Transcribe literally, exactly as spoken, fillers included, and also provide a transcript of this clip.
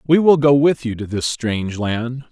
We will go with you to this strange land.